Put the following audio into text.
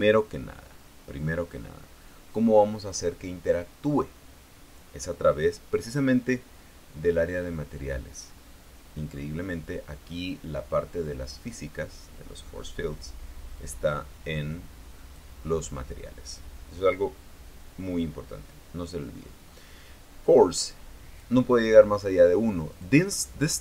Primero que nada, ¿cómo vamos a hacer que interactúe? Es a través precisamente del área de materiales. Increíblemente aquí la parte de las físicas, de los force fields, está en los materiales. Eso es algo muy importante, no se lo olvide. Force no puede llegar más allá de 1. This